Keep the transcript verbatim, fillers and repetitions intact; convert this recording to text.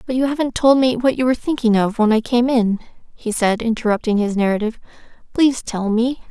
But you haven't told me what you were thinking of when I came in, he said, interrupting his narrative. Please tell me.